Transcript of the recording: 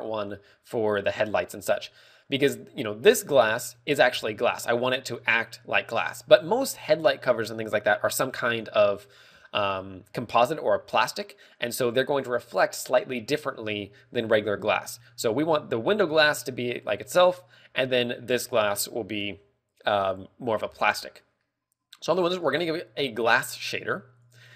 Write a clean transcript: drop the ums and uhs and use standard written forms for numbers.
one for the headlights and such. Because, you know, this glass is actually glass. I want it to act like glass. But most headlight covers and things like that are some kind of composite or plastic, and so they're going to reflect slightly differently than regular glass. So we want the window glass to be like itself, and then this glass will be more of a plastic. So on the windows, we're going to give it a glass shader.